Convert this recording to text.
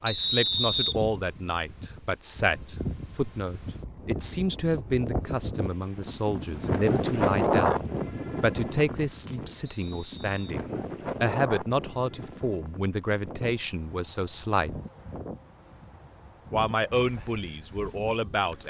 I slept not at all that night, but sat. Footnote. It seems to have been the custom among the soldiers never to lie down, but to take their sleep sitting or standing, a habit not hard to form when the gravitation was so slight. While my own bullies were all about